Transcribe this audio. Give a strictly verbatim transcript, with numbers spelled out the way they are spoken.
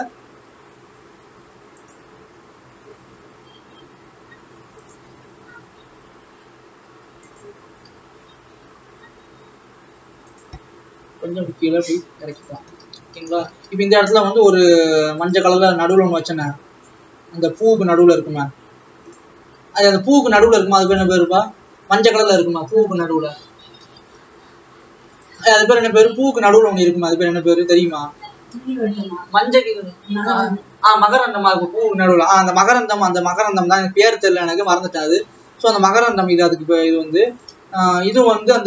கொஞ்சம் கீழே அப்படி இறக்கிக்கலாம். ஓகேங்களா? இப்போ இந்த இடத்துல வந்து ஒரு மஞ்சள் கலரில் நடுவில் ஒன்று வச்சேண்ணே, அந்த பூவுக்கு நடுவில் இருக்குமே, அது அந்த பூவுக்கு நடுவில் இருக்குமா, அது பேர் என்ன பேருப்பா? மஞ்சள் கலரில் இருக்குமா பூவுக்கு நடுவில், அது பேர் என்ன பேர்? பூவுக்கு நடுவில் ஒன்று இருக்குமா, அது பேர் என்ன பேர் தெரியுமா? மஞ்சள் ஆ மகரந்தமா இருக்கும் பூவுக்கு நடுவில். ஆ அந்த மகரந்தம், அந்த மகரந்தம் தான் எனக்கு பேர் தெரியல, எனக்கு மறந்துட்டாது. ஸோ அந்த மகரந்தம் இது அதுக்கு இது வந்து இது வந்து அந்த